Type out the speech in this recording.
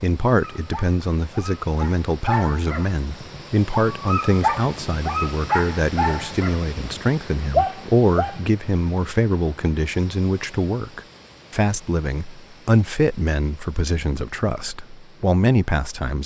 In part, it depends on the physical and mental powers of men. In part, on things outside of the worker that either stimulate and strengthen him, or give him more favorable conditions in which to work. Fast living, unfit men for positions of trust, while many pastimes